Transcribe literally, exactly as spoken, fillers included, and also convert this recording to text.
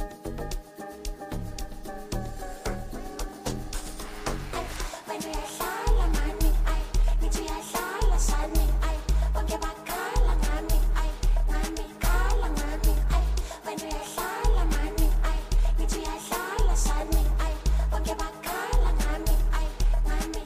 (no speech)